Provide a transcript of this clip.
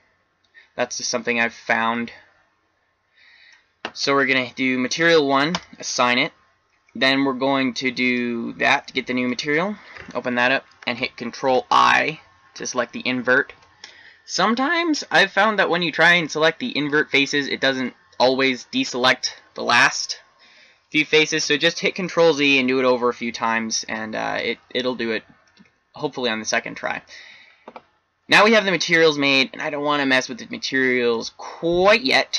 That's just something I've found. So we're going to do material 1, assign it. Then we're going to do that to get the new material. Open that up and hit Control-I to select the invert. Sometimes I've found that when you try and select the invert faces, it doesn't always deselect the last few faces. So just hit Control-Z and do it over a few times, and it'll do it hopefully on the second try. Now we have the materials made, and I don't want to mess with the materials quite yet.